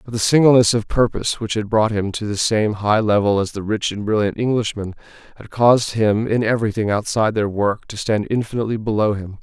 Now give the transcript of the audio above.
But the singleness of purpose which had brought him to the same high level as the rich and brilliant Englishman had caused him in everything outside their work to stand infinitely below him,